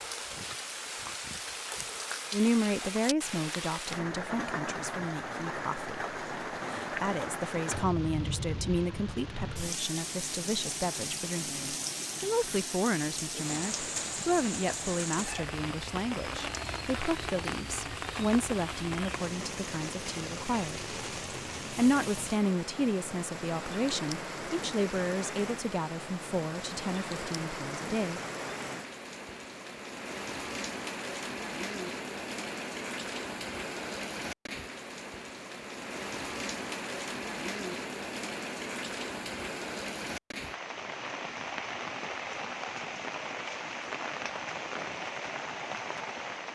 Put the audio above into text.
Enumerate the various modes adopted in different countries for making coffee. That is the phrase commonly understood to mean the complete preparation of this delicious beverage for drinking. They're mostly foreigners, Mr. Merrick, who haven't yet fully mastered the English language. They pluck the leaves, one selecting them according to the kinds of tea required. And notwithstanding the tediousness of the operation, each laborer is able to gather from 4 to 10 or 15 pounds a day.